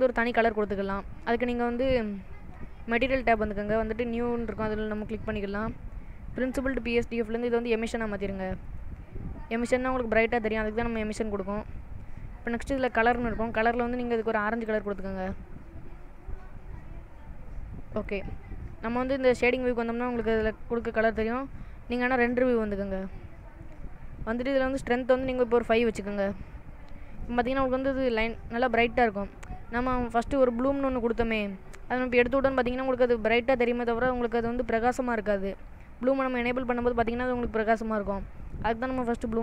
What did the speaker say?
ஒரு தனி கலர் கொடுத்துக்கலாம். அதுக்கு நீங்கள் வந்து மெட்டீரியல் டேப் வந்துக்கோங்க, வந்துட்டு நியூன்னு இருக்கும், அதில் நம்ம கிளிக் பண்ணிக்கலாம். பிரின்சிபல் டு PSDFலேருந்து இது வந்து எமிஷனாக மாற்றிடுங்க. எமிஷன்னா உங்களுக்கு பிரைட்டாக தெரியும், அதுக்கு தான் நம்ம எமிஷன் கொடுக்கும். இப்போ நெக்ஸ்ட் இதில் கலர்னு இருக்கும், கலரில் வந்து நீங்கள் இதுக்கு ஒரு ஆரஞ்சு கலர் கொடுத்துக்கோங்க. ஓகே, நம்ம வந்து இந்த ஷேடிங் வியூக்கு வந்தோம்னா உங்களுக்கு இதில் கொடுக்க கலர் தெரியும். நீங்கள் ஆனால் ரெண்டர் வியூ வந்துக்கோங்க. வந்துட்டு இதில் வந்து ஸ்ட்ரென்த் வந்து நீங்கள் இப்போ ஒரு 5 வச்சுக்கோங்க. இப்போ பார்த்தீங்கன்னா உங்களுக்கு வந்து இது லைன் நல்லா பிரைட்டாக இருக்கும். நம்ம ஃபஸ்ட்டு ஒரு ப்ளூம்னு ஒன்று கொடுத்தோமே, அதை நம்ம எடுத்து விட்டோன்னு பார்த்தீங்கன்னா உங்களுக்கு அது பிரைட்டாக தெரியுமே தவிர உங்களுக்கு அது வந்து பிரகாசமாக இருக்காது. ப்ளூமை நம்ம எனேபிள் பண்ணும்போது பார்த்தீங்கன்னா அது உங்களுக்கு பிரகாசமாக இருக்கும். அதுக்கு தான் நம்ம ஃபஸ்ட்டு ப்ளூம்